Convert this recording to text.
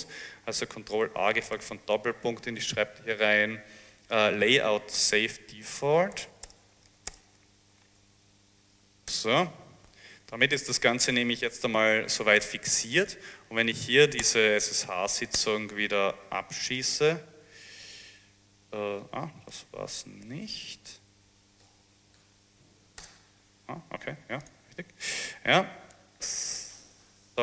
also Ctrl-A gefolgt von Doppelpunkt, und ich schreibe hier rein Layout Save Default. So, damit ist das Ganze nämlich jetzt einmal soweit fixiert, und wenn ich hier diese SSH-Sitzung wieder abschieße, das war es nicht. Okay, ja, richtig. Ja.